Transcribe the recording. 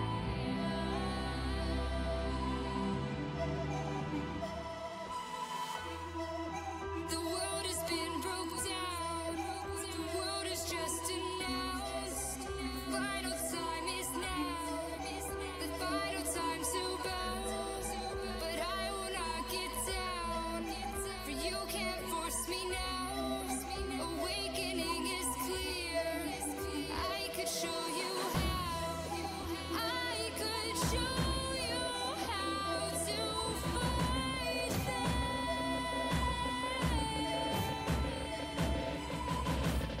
(no speech)